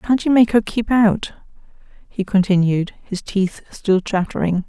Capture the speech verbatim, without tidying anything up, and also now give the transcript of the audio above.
Can't you make her keep out?" he continued, his teeth still chattering.